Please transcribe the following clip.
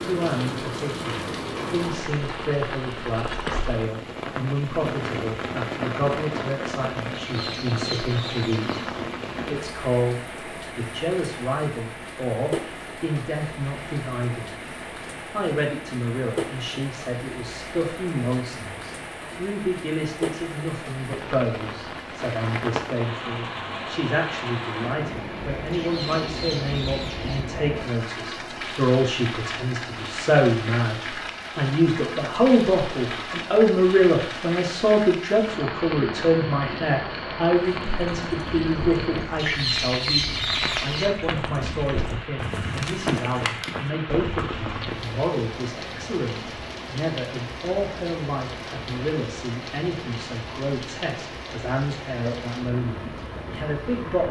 one in particular, these seem fearfully flat, stale, and unprofitable after the goblet of excitement she's been sipping to read. It's called The Jealous Rival, or In Death Not Divided. I read it to Marilla and she said it was stuffy nonsense. Ruby Gillis thinks it's nothing but prose, said Anne disdainfully. She's actually delighted when anyone writes her name up and take notice, for all she pretends to be so mad. I used up the whole bottle, and oh Marilla, when I saw the dreadful colour it turned my hair, I repented of being wicked, I can tell you. I read one of my stories to him and Mrs. Allen, and they both agreed that the moral was excellent. Never in all her life had Marilla seen anything so grotesque as Anne's hair at that moment. He had a big box